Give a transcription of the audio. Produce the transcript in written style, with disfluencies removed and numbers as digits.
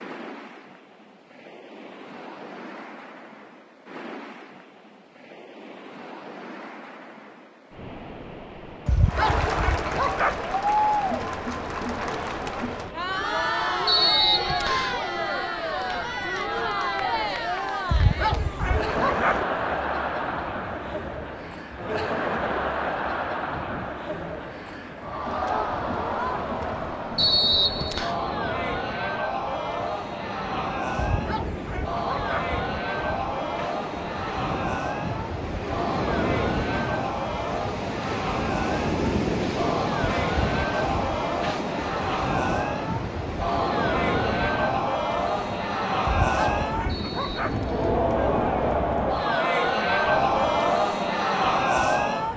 (no speech)